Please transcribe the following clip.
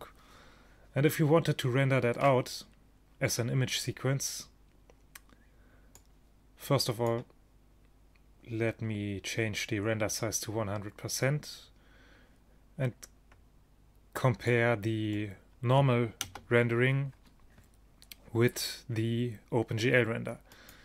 And if you wanted to render that out as an image sequence, first of all, let me change the render size to 100% and compare the normal rendering with the OpenGL render.